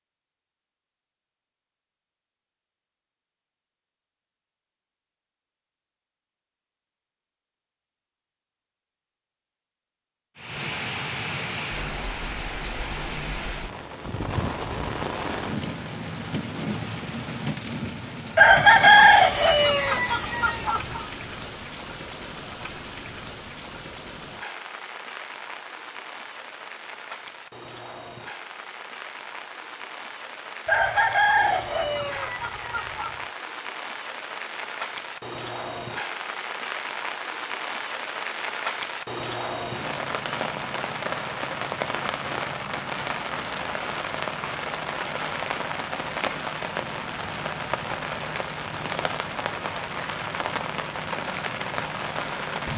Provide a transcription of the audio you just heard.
(no speech)